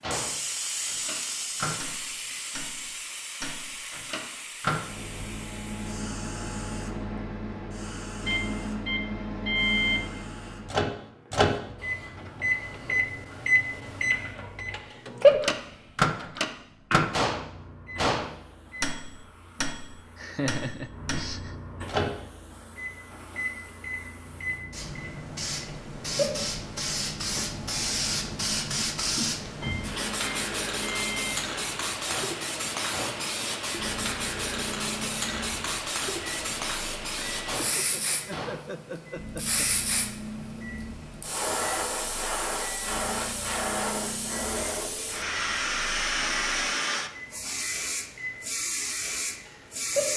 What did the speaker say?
(no speech)